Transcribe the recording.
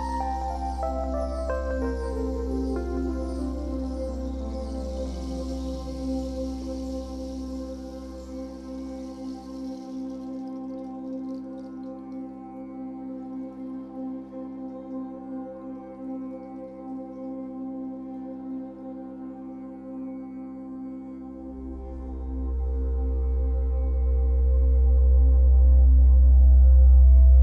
(no speech)